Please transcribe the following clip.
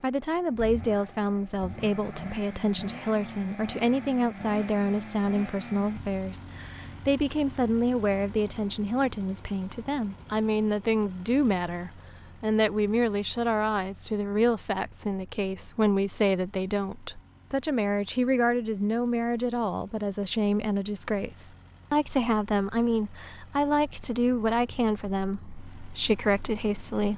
By the time the Blaisdells found themselves able to pay attention to Hillerton or to anything outside their own astounding personal affairs, they became suddenly aware of the attention Hillerton was paying to them. I mean that things do matter, and that we merely shut our eyes to the real facts in the case when we say that they don't. Such a marriage he regarded as no marriage at all, but as a shame and a disgrace. I like to have them. I like to do what I can for them, she corrected hastily.